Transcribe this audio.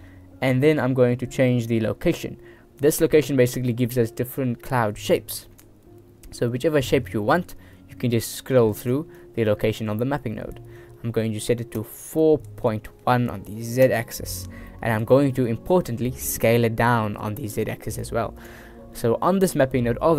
and then I'm going to change the location. This location basically gives us different cloud shapes. So whichever shape you want, you can just scroll through the location on the mapping node. I'm going to set it to 4.1 on the z-axis, and I'm going to importantly scale it down on the z-axis as well. So on this mapping node, all